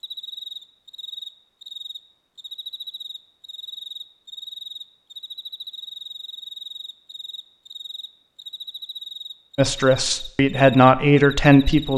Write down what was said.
Mistress, it had not 8 or 10 people